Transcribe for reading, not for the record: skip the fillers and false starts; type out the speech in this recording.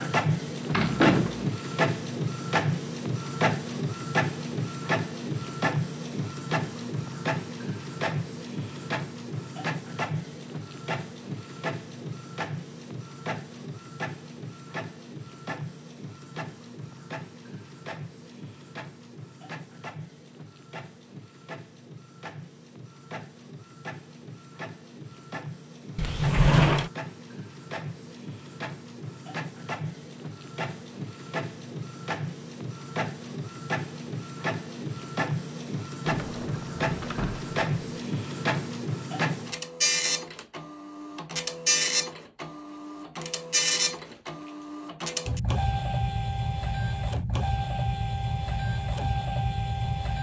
(no speech)